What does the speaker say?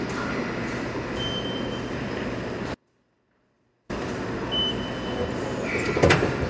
(no speech)